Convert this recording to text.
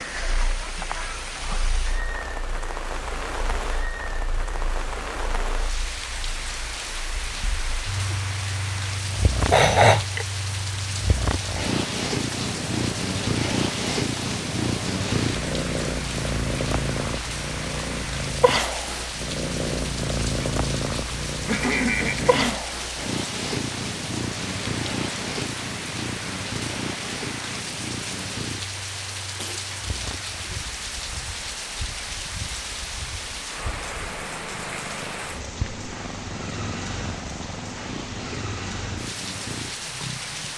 (no speech)